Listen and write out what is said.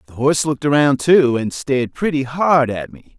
The horse looked around too and stared pretty hard at me.